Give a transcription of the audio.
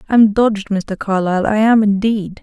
I'm dodged, Mr. Carlyle, I am indeed.